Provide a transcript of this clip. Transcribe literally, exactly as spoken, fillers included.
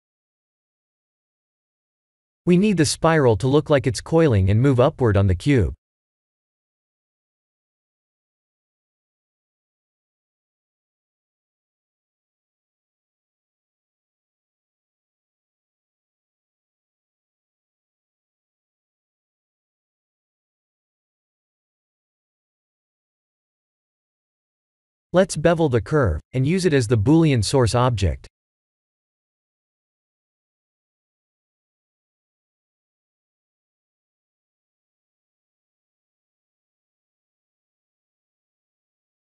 We need the spiral to look like it's coiling and move upward on the cube. Let's bevel the curve, and use it as the Boolean source object.